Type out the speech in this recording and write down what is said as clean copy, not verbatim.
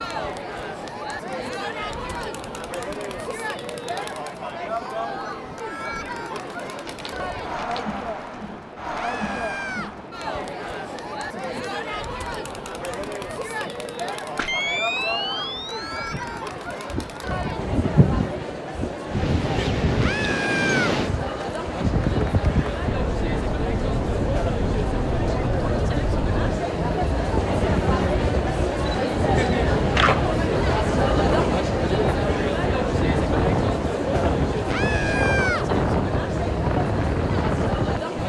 (no speech)